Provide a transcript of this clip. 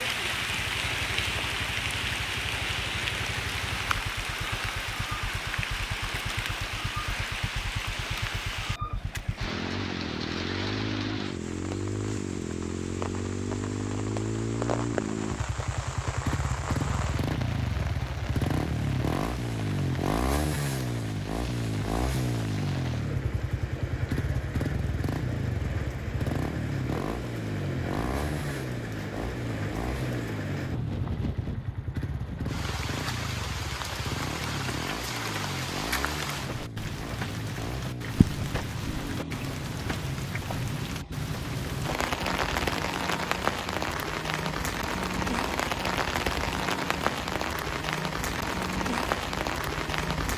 (no speech)